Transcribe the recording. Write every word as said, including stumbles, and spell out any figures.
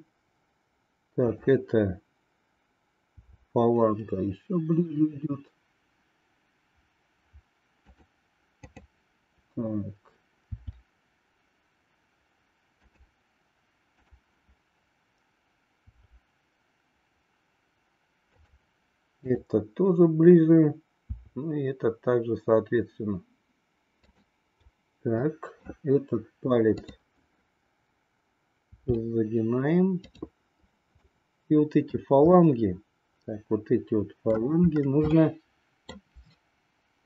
Так, это фаланга еще ближе идет. Так. Это тоже ближе. Ну и это также соответственно. Так, этот палец загинаем. И вот эти фаланги, так, вот эти вот фаланги нужно